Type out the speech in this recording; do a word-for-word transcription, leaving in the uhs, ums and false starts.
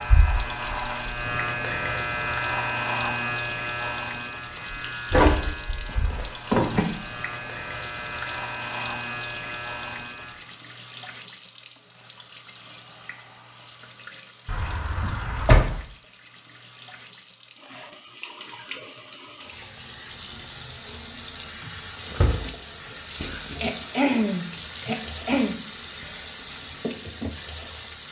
(no speech)